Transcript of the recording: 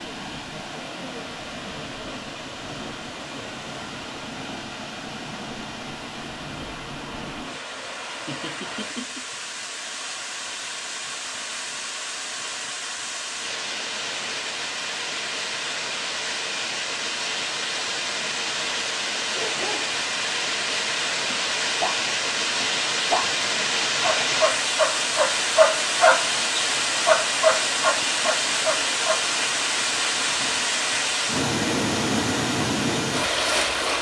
(no speech)